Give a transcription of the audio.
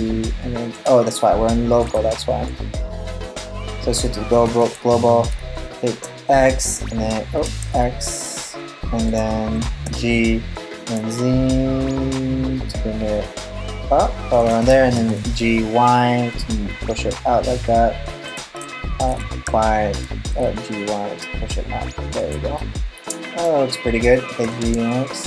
And then, oh, that's why we're in local, that's why. So switch to global, hit X, and then X, and then G, and Z to bring it up all around there, and then G, Y to push it out like that. Y, G, Y to push it out. There we go. Oh, looks pretty good. Okay, G, X.